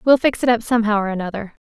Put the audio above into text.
We'll fix it up somehow or another.